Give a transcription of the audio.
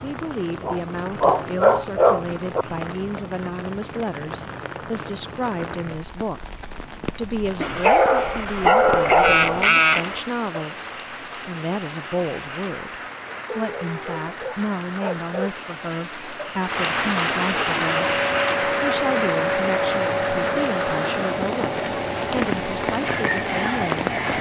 We believe the amount of bills circulated by means of anonymous letters, as described in this book, to be as great as can be included in all the French novels, and that is a bold word. What, in fact, now remained on earth for her after the king had lost again. This we shall do in connection with the preceding portion of our work, and in precisely the same way